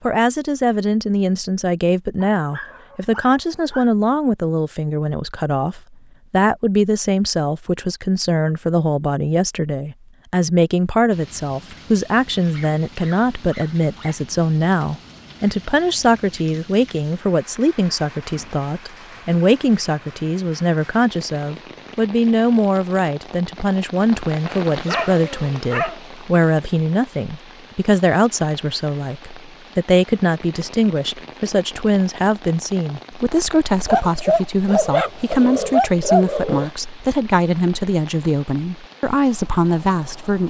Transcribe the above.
For as it is evident in the instance I gave but now, if the consciousness went along with the little finger when it was cut off, that would be the same self which was concerned for the whole body yesterday, as making part of itself, whose actions then it cannot but admit as its own now. And to punish Socrates waking for what sleeping Socrates thought, and waking Socrates was never conscious of, would be no more of right than to punish one twin for what his brother twin did, whereof he knew nothing, because their outsides were so like, that they could not be distinguished, for such twins have been seen. With this grotesque apostrophe to himself, he commenced retracing the footmarks that had guided him to the edge of the opening. Her eyes upon the vast, verdant